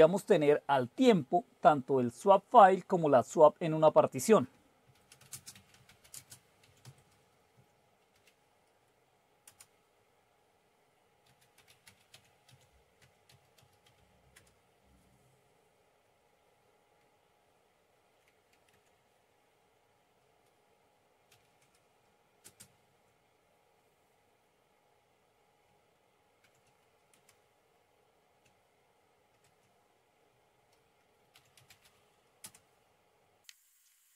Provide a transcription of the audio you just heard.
Podríamos tener al tiempo tanto el swap file como la swap en una partición.